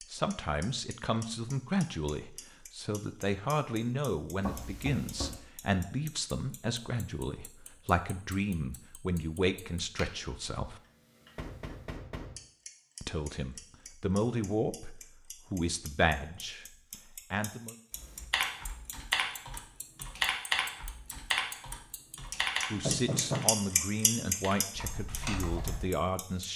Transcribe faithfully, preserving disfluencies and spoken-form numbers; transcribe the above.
Sometimes it comes to them gradually, so that they hardly know when it begins, and leaves them as gradually, like a dream when you wake and stretch yourself. Told him, the Mouldiwarp, who is the badge, and the who sits on the green and white checkered field of the Arden's